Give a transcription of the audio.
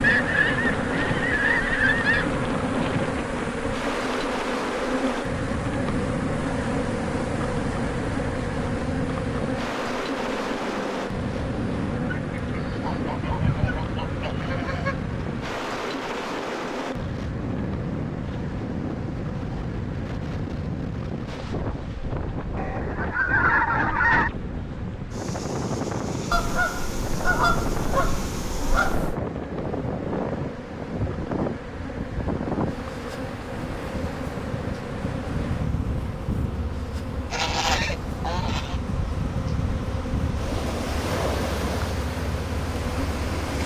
(no speech)